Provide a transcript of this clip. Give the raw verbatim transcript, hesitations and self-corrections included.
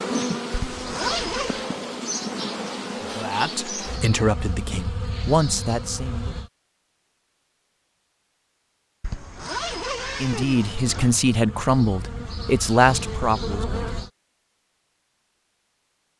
That, interrupted the king. Once that same... Indeed, his conceit had crumbled. Its last prop was...